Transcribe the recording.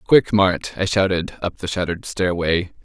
"Quick, Mart!" I shouted up the shuttered stairway.